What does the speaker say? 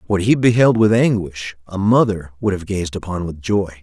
What he beheld with anguish, a mother would have gazed upon with joy.